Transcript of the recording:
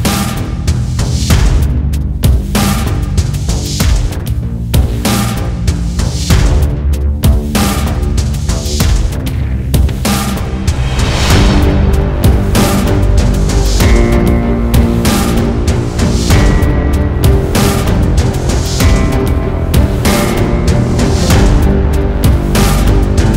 (no speech)